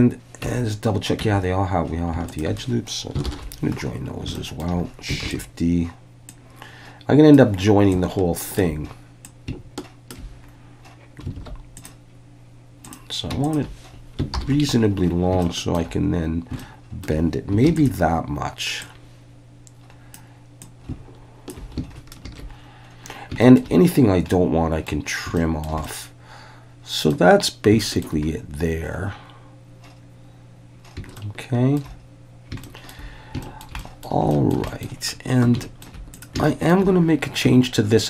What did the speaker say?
And just double check, yeah, we all have the edge loops, so I'm going to join those as well. Shift D. I'm going to end up joining the whole thing. So I want it reasonably long so I can then bend it. Maybe that much. And anything I don't want, I can trim off. So that's basically it there. Okay. All right. And I am going to make a change to this